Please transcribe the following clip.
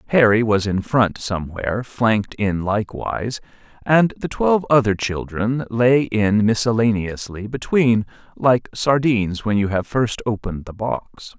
Harry was in front somewhere, flanked in likewise, and the 12 other children lay in miscellaneously between, like sardines when you have first opened the box.